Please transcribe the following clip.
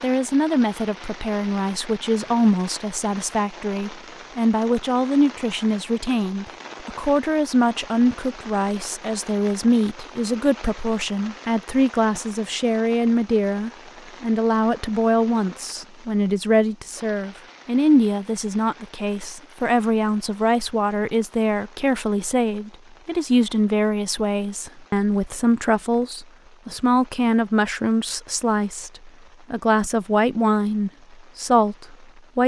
There is another method of preparing rice which is almost as satisfactory, and by which all the nutrition is retained. 1/4 as much uncooked rice as there is meat is a good proportion. Add 3 glasses of sherry and Madeira, and allow it to boil once, when it is ready to serve. In India this is not the case, for every ounce of rice water is there carefully saved. It is used in various ways, and with some truffles, a small can of mushrooms sliced, a glass of white wine, salt,